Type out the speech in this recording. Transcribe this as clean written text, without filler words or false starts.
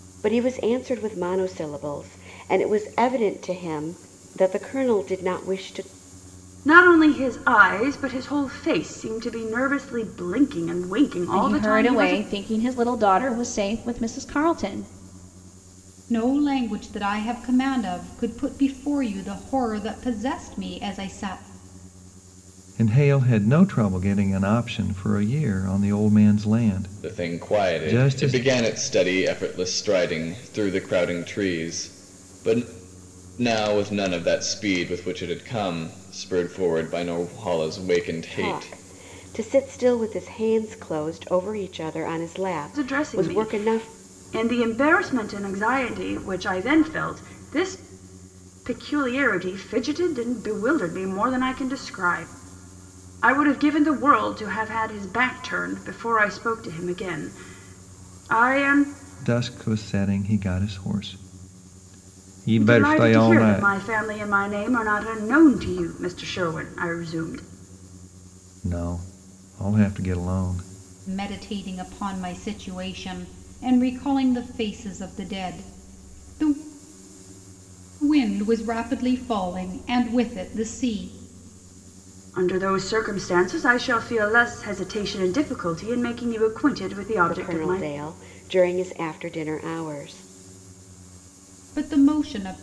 But he was answered with monosyllables, and it was evident to him that the colonel did not wish to... Not only his eyes, but his whole face seemed to be nervously blinking and winking all the time. He hurried away, thinking his little daughter was safe with Mrs. Carleton. No language that I have command of could put before you the horror that possessed me as I sat. And Hale had no trouble getting an option for a year on the old man's land. The thing quieted. It began its steady, effortless striding through the crowding trees, but now with none of that speed with which it had come, spurred forward by Norhala's wakened hate. To sit still with his hands closed over each other on his lap was work enough. And the embarrassment and anxiety which I then felt, this peculiarity fidgeted and bewildered me more than I can describe. I would have given the world to have had his back turned before I spoke to him again. Dusk was setting. He got his horse. You better stay all night. That my family and my name are not unknown to you, Mr. Sherwin, I resumed. No, I'll have to get along. Meditating upon my situation and recalling the faces of the dead. The wind was rapidly falling, and with it the sea. Under those circumstances, I shall feel less hesitation and difficulty in making you acquainted with the object of my... Colonel Dale, during his after-dinner hours. But the motion of